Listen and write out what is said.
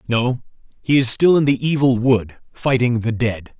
No, he is still in the evil wood, fighting the dead.